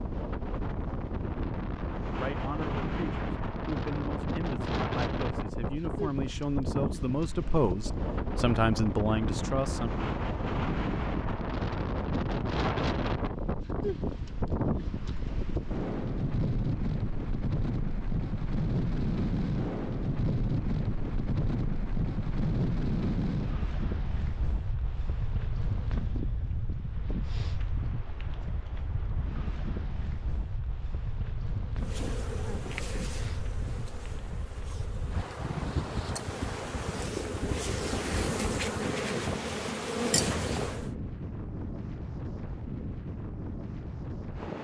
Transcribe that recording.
Right honorable creatures, who have been the most imbecile at high places, have uniformly shown themselves the most opposed, sometimes in blind distrust,